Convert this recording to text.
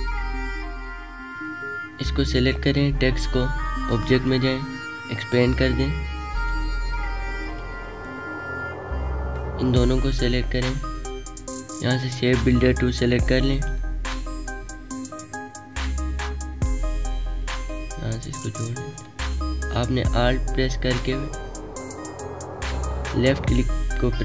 इसको सेलेक्ट करें, टेक्स्ट को ऑब्जेक्ट में जाएं, एक्सपेंड कर दें, इन दोनों को सेलेक्ट करें, यहाँ से शेप बिल्डर टूल सेलेक्ट कर लें, यहाँ से इसको जोड़ दें। आपने आल्ट प्रेस करके लेफ्ट क्लिक को